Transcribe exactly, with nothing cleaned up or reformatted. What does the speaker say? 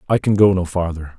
I can go no farther.